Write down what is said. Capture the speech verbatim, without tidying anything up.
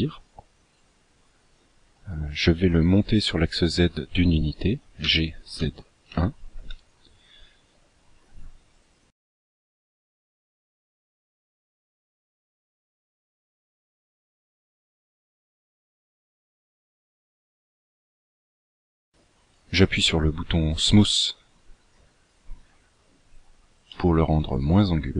Euh, je vais le monter sur l'axe Z d'une unité, G Z un. J'appuie sur le bouton Smooth pour le rendre moins anguleux.